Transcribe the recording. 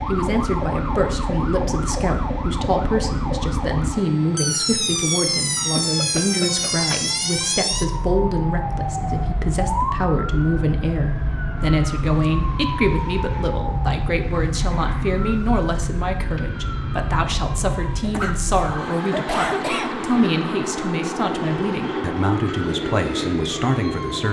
He was answered by a burst from the lips of the scout, whose tall person was just then seen moving swiftly toward him along those dangerous crags, with steps as bold and reckless as if he possessed the power to move in air. Then answered Gawain, "It grieveth me but little. Thy great words shall not fear me, nor lessen my courage. But thou shalt suffer teen and sorrow, or we depart. Tell me in haste who may staunch my bleeding." Had mounted to his place and was starting for the